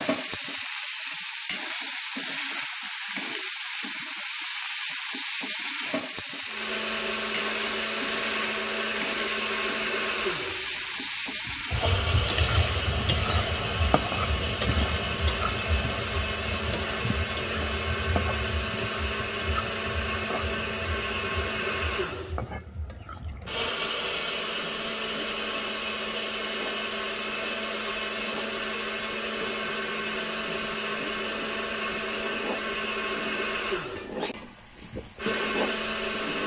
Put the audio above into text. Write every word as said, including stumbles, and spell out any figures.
(no speech)